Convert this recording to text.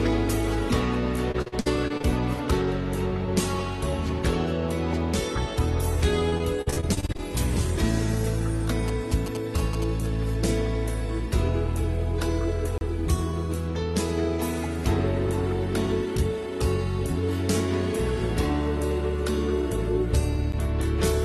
(no speech)